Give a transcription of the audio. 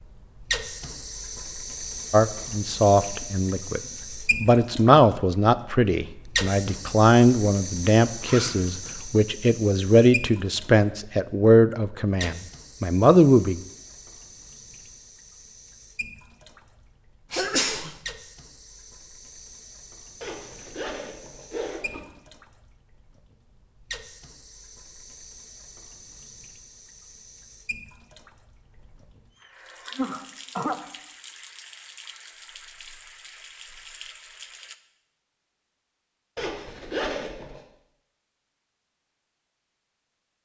dark and soft and liquid. But its mouth was not pretty, and I declined one of the damp kisses which it was ready to dispense at word of command. My mother would be